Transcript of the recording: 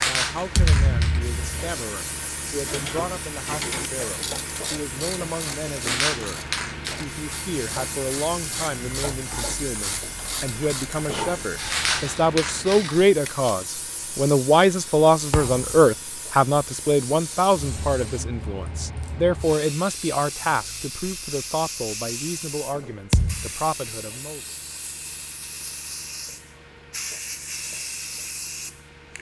How can a man who is a stammerer, who had been brought up in the house of Pharaoh, who was known among men as a murderer, whose fear had for a long time remained in concealment, and who had become a shepherd, establish so great a cause, when the wisest philosophers on earth have not displayed 1,000th part of this influence? Therefore, it must be our task to prove to the thoughtful by reasonable arguments the prophethood of Moses.